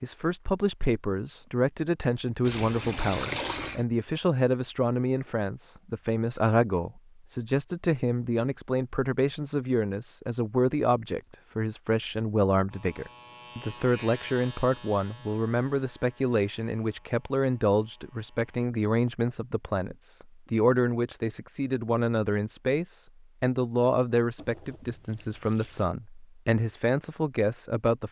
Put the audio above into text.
His first published papers directed attention to his wonderful powers, and the official head of astronomy in France, the famous Arago, suggested to him the unexplained perturbations of Uranus as a worthy object for his fresh and well-armed vigor. The third lecture in Part 1 will remember the speculation in which Kepler indulged respecting the arrangements of the planets, the order in which they succeeded one another in space, and the law of their respective distances from the Sun, and his fanciful guess about the